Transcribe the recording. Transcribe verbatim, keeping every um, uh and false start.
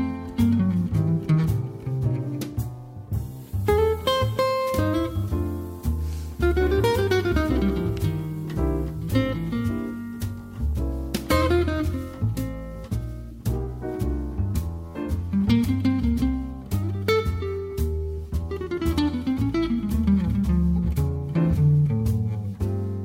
(no speech)